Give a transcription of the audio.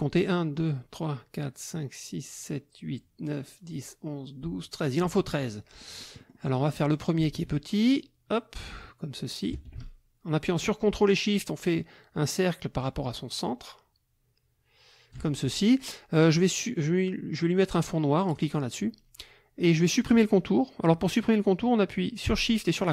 Comptez 1, 2, 3, 4, 5, 6, 7, 8, 9, 10, 11, 12, 13. Il en faut 13. Alors on va faire le premier qui est petit, hop, comme ceci. En appuyant sur CTRL et SHIFT, on fait un cercle par rapport à son centre, comme ceci. Je vais lui mettre un fond noir en cliquant là-dessus. Et je vais supprimer le contour. Alors pour supprimer le contour, on appuie sur SHIFT et sur la